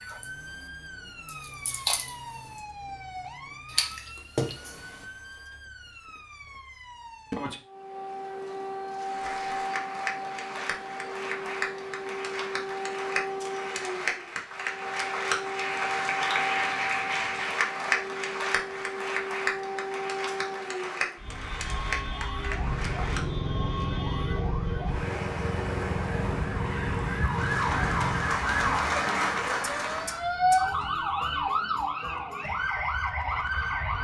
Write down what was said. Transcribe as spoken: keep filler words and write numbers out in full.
How much?